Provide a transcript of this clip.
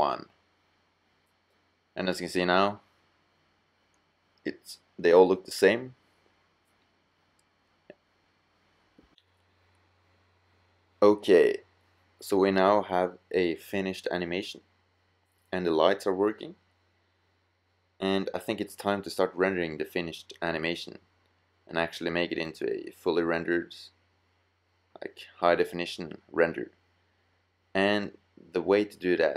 1. And as you can see now, they all look the same. Okay, so we now have a finished animation and the lights are working, and I think it's time to start rendering the finished animation and actually make it into a fully rendered, like high definition render. And the way to do that